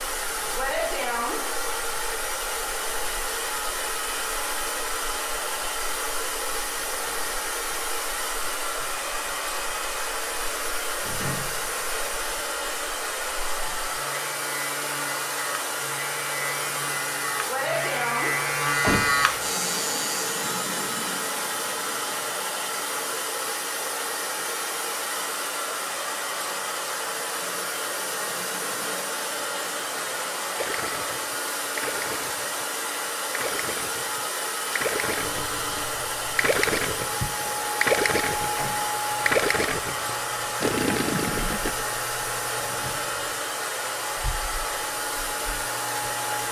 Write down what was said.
Wet it down.